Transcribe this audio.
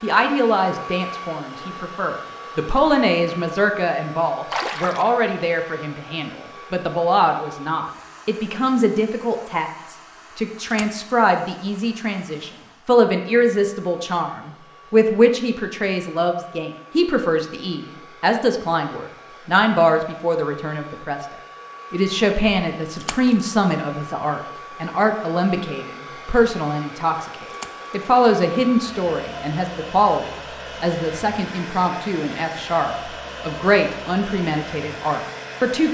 He idealized dance forms he preferred. The Polonaise, mazurka, and valse were already there for him to handle, but the ballade was not. It becomes a difficult task to transcribe the easy transition, full of an irresistible charm, with which he portrays love's game. He prefers the Eve, as does Klindworth, 9 bars before the return of the presto. It is Chopin at the supreme summit of his art, an art alembicated, personal, and intoxicating. It follows a hidden story and has the quality, as the second impromptu in F sharp, of great, unpremeditated art. For 2